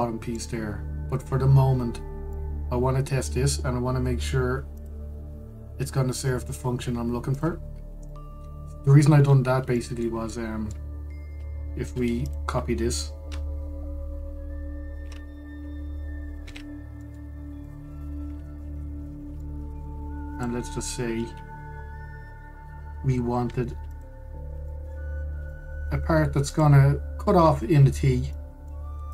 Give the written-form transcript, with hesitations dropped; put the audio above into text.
bottom piece there. But for the moment, I want to test this and I want to make sure it's going to serve the function I'm looking for. The reason I done that basically was if we copy this, and let's just say we wanted a part that's gonna cut off in the T